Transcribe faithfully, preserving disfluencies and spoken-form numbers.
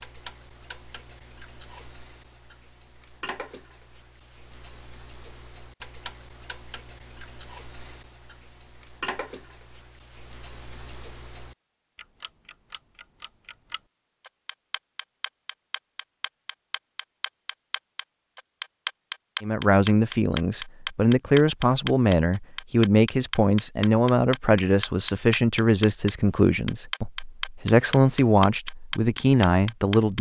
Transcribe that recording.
at rousing the feelings, but in the clearest possible manner, he would make his points, and no amount of prejudice was sufficient to resist his conclusions. His Excellency watched, with a keen eye, the little